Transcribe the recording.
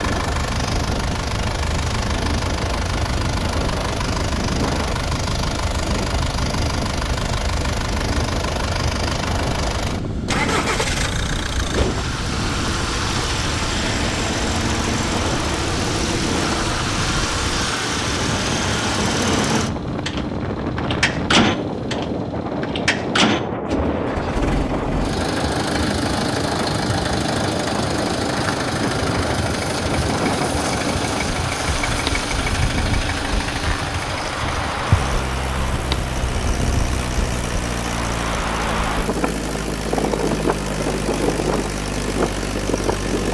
(no speech)